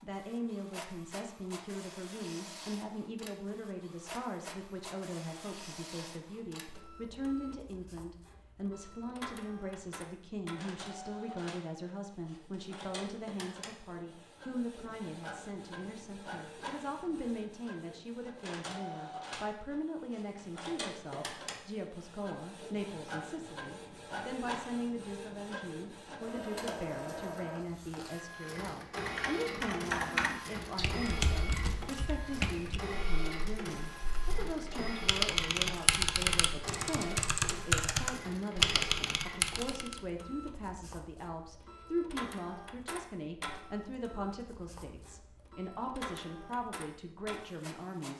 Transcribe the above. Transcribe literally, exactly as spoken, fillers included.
that amiable princess being cured of her wound, and having even obliterated the scars with which Odo had hoped to deface their beauty, returned into England, and was flung into the embraces of the king whom she still regarded as her husband, when she fell into the hands of a party whom the primate had sent to intercept her. It has often been maintained that she would have gained more by permanently annexing to herself Giaposcola, Naples, and Sicily, than by sending the Duke of Anjou or the Duke of Berry to reign at the Escurial. And this claim, however, if on anything, respect is due to the opinion of women. Whether those terms were or were not too favorable to France is quite another question, but to force its way through the passes of the Alps, through Piedmont, through Tuscany, and through the Pontifical States, in opposition probably to great German armies,